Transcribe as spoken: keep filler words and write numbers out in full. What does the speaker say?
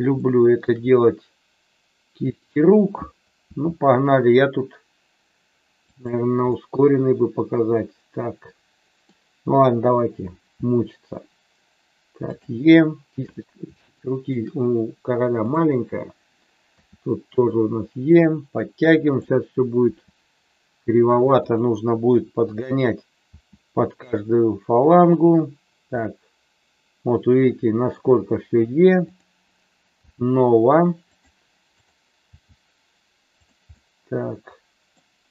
люблю это делать кисти рук. Ну, погнали. Я тут, наверное, на ускоренный бы показать. Так. Ну ладно, давайте мучиться. Так, Е. Кисть руки у короля маленькая. Тут тоже у нас Е. Подтягиваем. Сейчас все будет кривовато. Нужно будет подгонять под каждую фалангу. Так. Вот увидите, насколько все Е. Ново. Так.